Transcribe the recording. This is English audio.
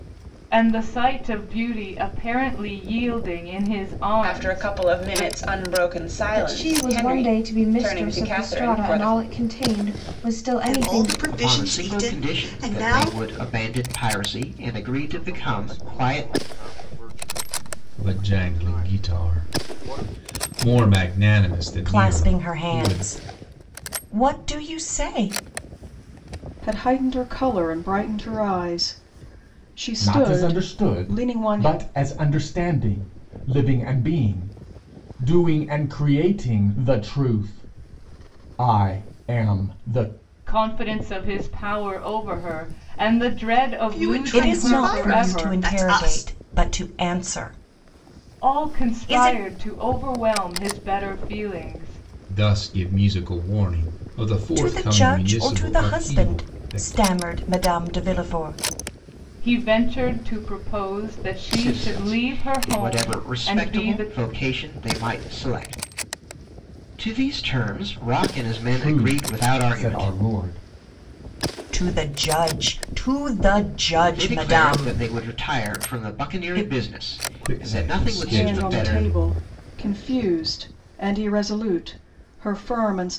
and the sight of beauty apparently yielding in his arms. After a couple of minutes' unbroken silence, she was Henry, one day to be mistress of the Strata, and all it contained was still anything. All the provisions upon the condition and that they would abandon piracy and agree to become quiet. A jangling guitar, more magnanimous than clasping Nero, her hands. What do you say? Had heightened her color and brightened her eyes. She stood, not as understood, leaning one but as understanding, living and being, doing and creating the truth. I am the confidence of his power over her, and the dread of losing her. It is not for us to interrogate, but to answer. All conspired to overwhelm his better feelings. Thus give musical warning of the forthcoming to the judge or to the husband, stammered Madame de Villefort. He ventured to propose that she should leave her home whatever respectable vocation they might select. To these terms, Rock and his men agreed without argument. Said our Lord. To the judge, they Madame. That they would retire from the buccaneering business, and that nothing would suit them better. On the table, confused and irresolute, her firm and